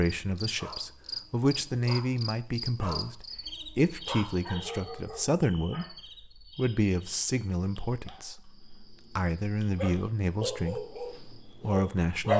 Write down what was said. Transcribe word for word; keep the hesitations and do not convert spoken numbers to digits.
of the ships of which the navy might be composed, if chiefly constructed of southern wood, would be of signal importance, either in the view of naval strength or of national